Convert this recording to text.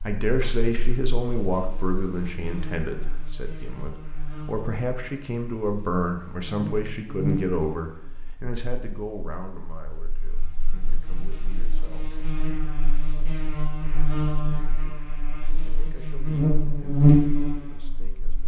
"I dare say she has only walked further than she intended," said Gimlet. "Or perhaps she came to a burn or someplace she couldn't get over, and has had to go around a mile or two. And you come with me yourself." I think I shall be